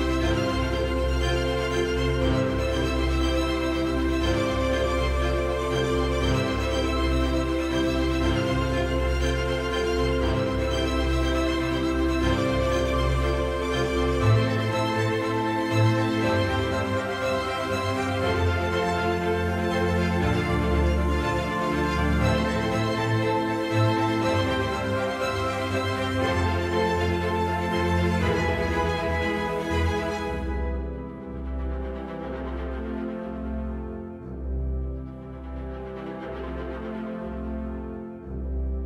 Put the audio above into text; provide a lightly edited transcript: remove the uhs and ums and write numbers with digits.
(no speech)